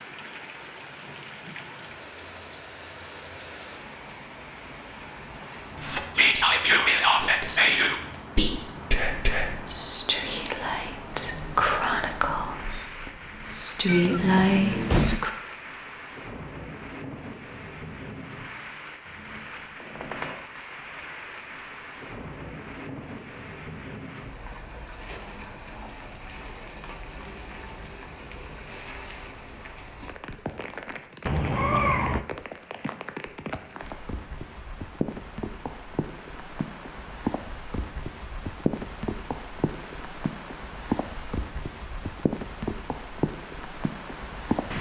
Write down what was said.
Streetlights Chronicles. Streetlights.